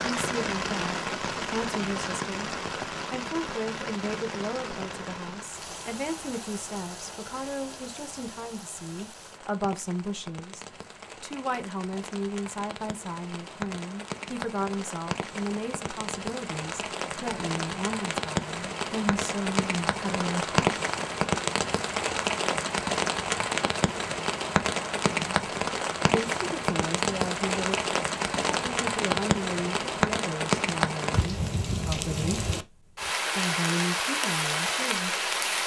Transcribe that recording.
You see about that, answered Mr. Swift, and forthwith invaded the lower parts of the house. Advancing a few steps, Ricardo was just in time to see, above some bushes, 2 white helmets moving side by side in a turn. He forgot himself in the maze of possibilities threatening and inspiring, and so incredibly.